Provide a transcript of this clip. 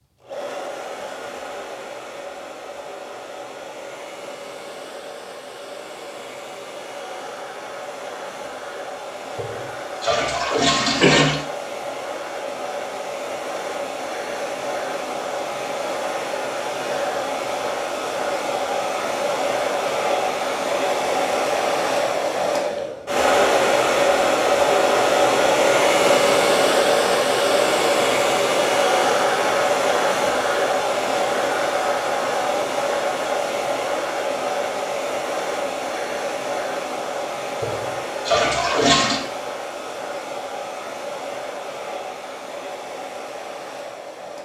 (no speech)